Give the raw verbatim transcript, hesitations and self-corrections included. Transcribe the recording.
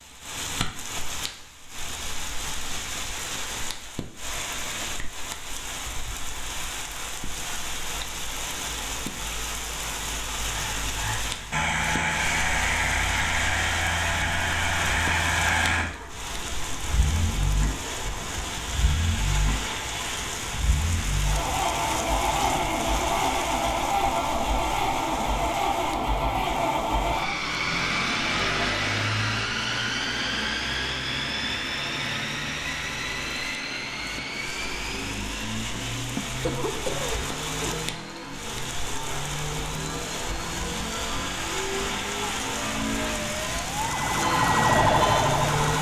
(no speech)